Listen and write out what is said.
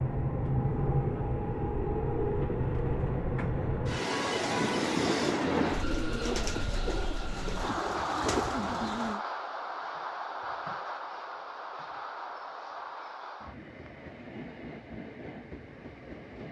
(no speech)